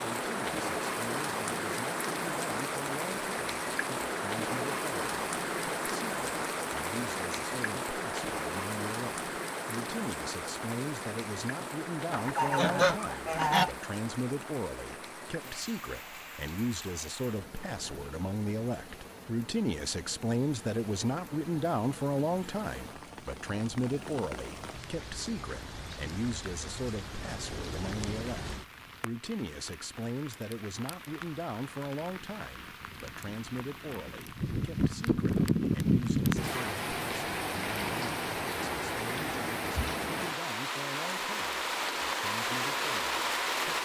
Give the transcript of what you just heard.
Explains that it was not written down for a long time, but transmitted orally, kept secret, and used as a sort of password among the elect. Rutinius explains that it was not written down for a long time, but transmitted orally, kept secret, and used as a sort of password among the elect. Rutinius explains that it was not written down for a long time, but transmitted orally, kept secret, and used as a sort of